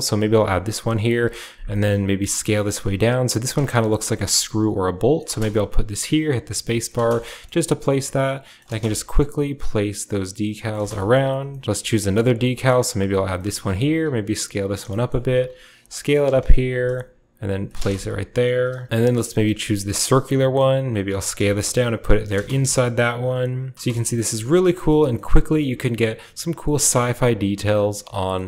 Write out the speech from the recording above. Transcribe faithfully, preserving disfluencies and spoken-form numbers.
So maybe I'll add this one here and then maybe scale this way down. So this one kind of looks like a screw or a bolt. So maybe I'll put this here, hit the space bar just to place that. I can just quickly place those decals around. Let's choose another decal. So maybe I'll add this one here, maybe scale this one up a bit, scale it up here, and then place it right there. And then let's maybe choose this circular one. Maybe I'll scale this down and put it there inside that one. So you can see this is really cool, and quickly you can get some cool sci-fi details on